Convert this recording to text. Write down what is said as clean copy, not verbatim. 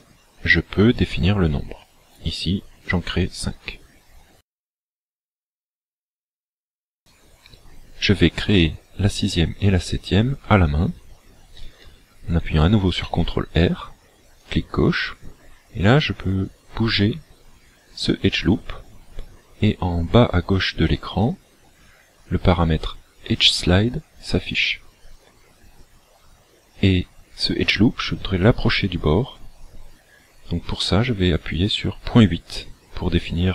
je peux définir le nombre. Ici, j'en crée 5. Je vais créer la 6e et la 7e à la main, en appuyant à nouveau sur CTRL-R, clic gauche, et là je peux bouger ce Edge Loop, et en bas à gauche de l'écran, le paramètre Edge Slide s'affiche. Et ce Edge Loop, je voudrais l'approcher du bord, donc pour ça je vais appuyer sur .8 pour définir